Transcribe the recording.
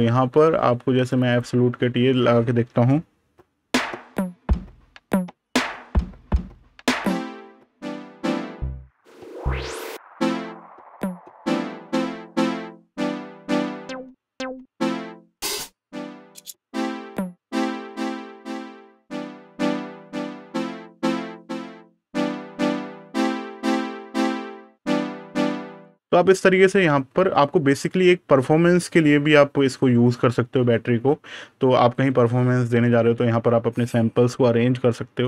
यहाँ पर आपको जैसे मैं एब्सोल्यूट कट ये लगा के देखता हूँ, तो आप इस तरीके से यहाँ पर आपको बेसिकली एक परफॉर्मेंस के लिए भी आप इसको यूज़ कर सकते हो बैटरी को। तो आप कहीं परफॉर्मेंस देने जा रहे हो तो यहाँ पर आप अपने सैंपल्स को अरेंज कर सकते हो।